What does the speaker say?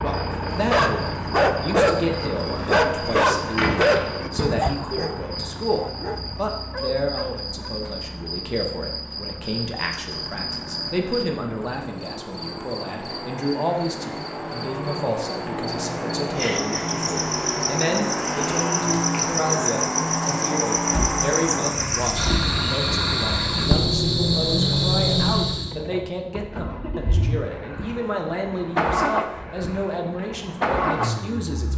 Matthew used to get ill about twice a week so that he couldn't go to school. But there, I don't suppose I should really care for it when it came to actual practice. They put him under laughing gas one year, poor lad, and drew all his teeth, and gave him a false sight because he suffered so terribly heretofore. And then they took him to neuralgia and earache. Very much watching most of the while. Enough to see poor fellows cry out that they can't get them, and jeer at him. And even my landlady herself has no admiration for it, and excuses its